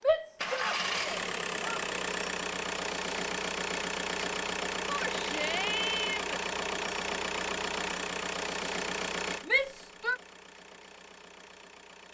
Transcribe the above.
(no speech)